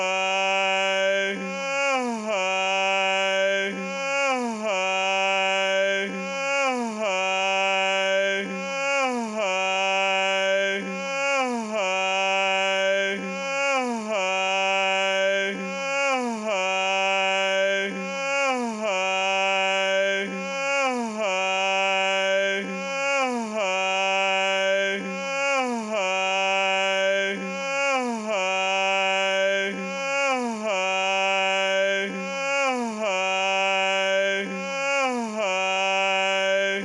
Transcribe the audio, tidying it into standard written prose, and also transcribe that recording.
(no speech)